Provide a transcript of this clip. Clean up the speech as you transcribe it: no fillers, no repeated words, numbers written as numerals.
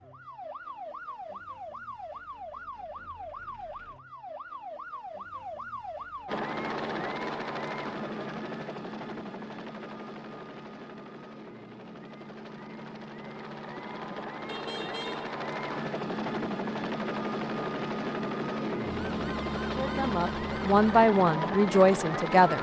Them up, one by one, rejoicing together.